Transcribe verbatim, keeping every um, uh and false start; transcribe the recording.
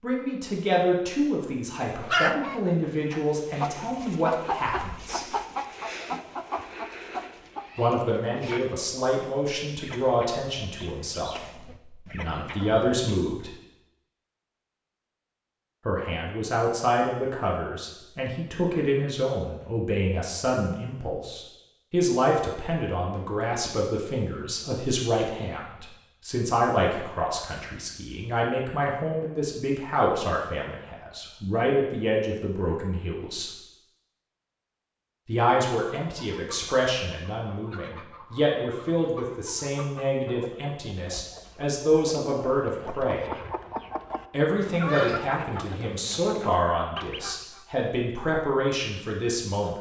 Bring me together two of these hypothetical individuals and tell me what happens. One of the men gave a slight motion to draw attention to himself. None of the others moved. Her hand was outside of the covers, and he took it in his own, obeying a sudden impulse. His life depended on the grasp of the fingers of his right hand. Since I like cross-country skiing, I make my home in this big house our family has, right at the edge of the Broken Hills. The eyes were empty of expression and unmoving, yet were filled with the same negative emptiness as those of a bird of prey. Everything that had happened to him so far on Dis had been preparation for this moment.